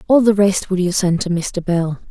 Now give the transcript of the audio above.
All the rest will you send to Mr. Bell.